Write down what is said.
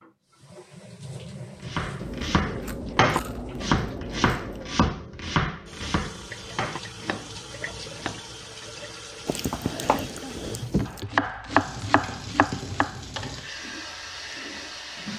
(no speech)